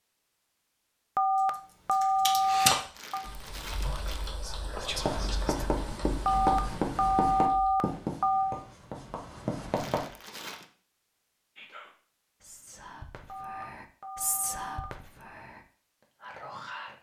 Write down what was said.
(no speech)